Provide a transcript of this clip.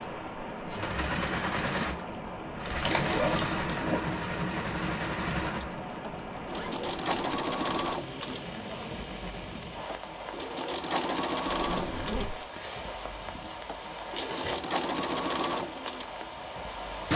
(no speech)